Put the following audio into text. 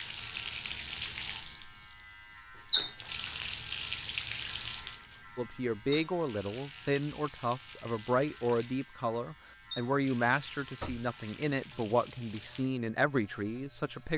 Will appear big or little, thin or tough, of a bright or a deep color, and were you master to see nothing in it but what can be seen in every tree, such a picture